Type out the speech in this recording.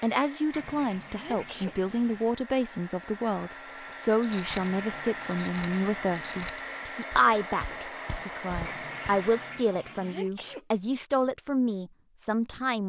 And as you declined to help in building the water basins of the world, so you shall never sip from them when you are thirsty." "The eye back," he cried. "I will steal it from you, as you stole it from me some time